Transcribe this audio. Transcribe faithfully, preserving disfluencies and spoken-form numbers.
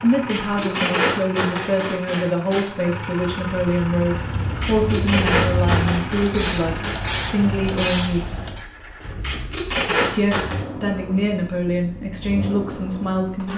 Amid the harvest of Napoleon circling over the whole space through which Napoleon rode, horses and men were lying in pools of blood, singly or in heaps. Thiers, standing near Napoleon, exchanged looks and smiled contentedly.